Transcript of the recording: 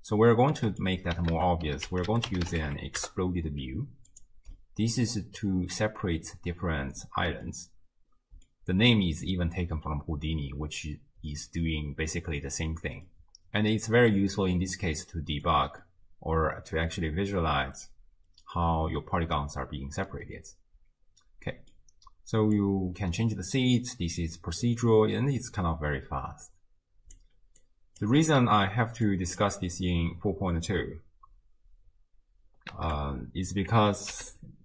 So we're going to make that more obvious. We're going to use an exploded view. This is to separate different islands. The name is even taken from Houdini, which is doing basically the same thing. And it's very useful in this case to debug or to actually visualize how your polygons are being separated. Okay, so you can change the seed. This is procedural and it's kind of very fast. The reason I have to discuss this in 4.2 is because